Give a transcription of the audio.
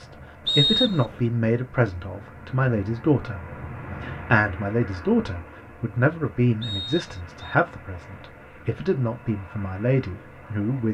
if it had not been made a present of to my lady's daughter, and my lady's daughter would never have been in existence to have the present, if it had not been for my lady, who, with